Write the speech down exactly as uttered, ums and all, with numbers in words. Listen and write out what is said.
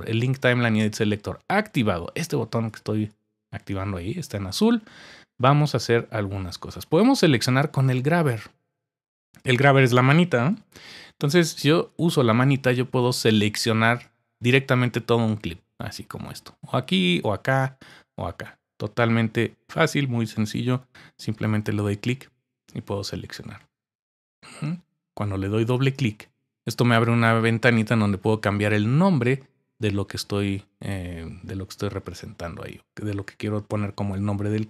el Link Timeline Edit Selector activado, este botón que estoy activando ahí está en azul, vamos a hacer algunas cosas. Podemos seleccionar con el grabber. El grabber es la manita, ¿no? Entonces, si yo uso la manita, yo puedo seleccionar directamente todo un clip, así como esto. O aquí, o acá, o acá. Totalmente fácil, muy sencillo. Simplemente le doy clic y puedo seleccionar. Cuando le doy doble clic, esto me abre una ventanita en donde puedo cambiar el nombre de lo que estoy, eh, de lo que estoy representando ahí, de lo que quiero poner como el nombre del,